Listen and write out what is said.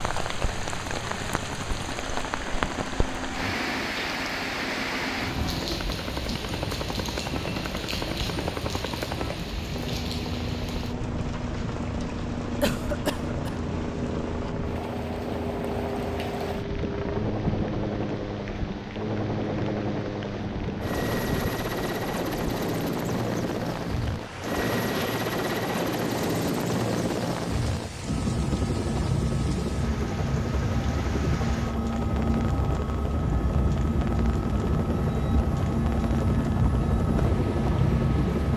(no speech)